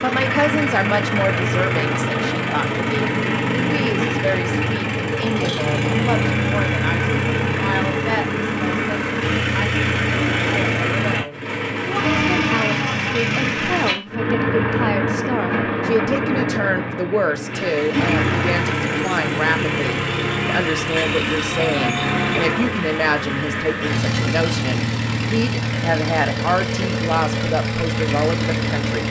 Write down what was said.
But my cousins are much more deserving than she thought to be. Louise is very sweet and amiable and loves you more than I do, while Beth is the most sensitive, high-spirited boy I know." What then, Alice whispered, and fell like a good tired start. She had taken a turn for the worse, too, and began to decline rapidly. "I understand what you're saying, and if you can imagine his taking such a notion, he'd have had hard tea glass put up posters all over the country.